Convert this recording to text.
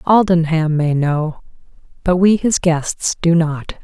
Aldenham may know, but we his guests do not.